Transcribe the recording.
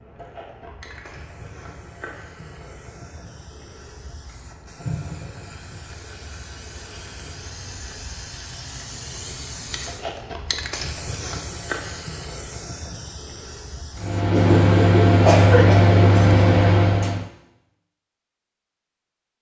(no speech)